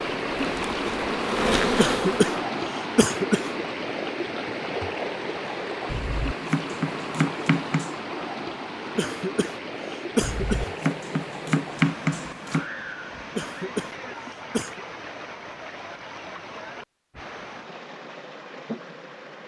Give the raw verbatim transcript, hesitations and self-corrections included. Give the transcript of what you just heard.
(no speech)